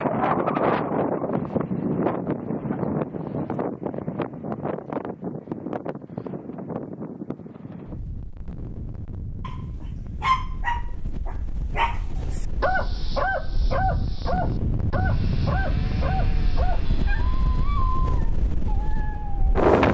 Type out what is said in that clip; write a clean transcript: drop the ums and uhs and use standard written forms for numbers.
(no speech)